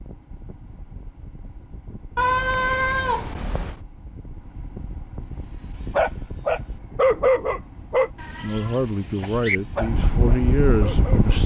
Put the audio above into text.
I'll hardly could ride it these 40 years.